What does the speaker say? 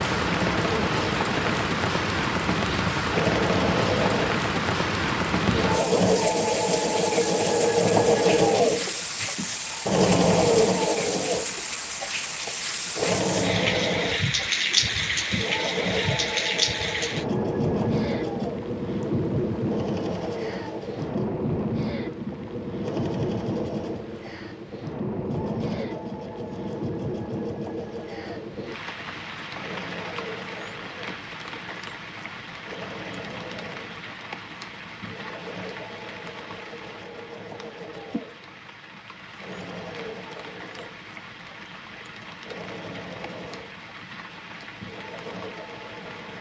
(no speech)